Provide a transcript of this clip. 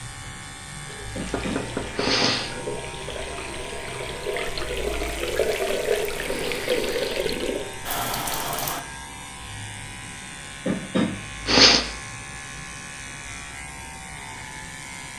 (no speech)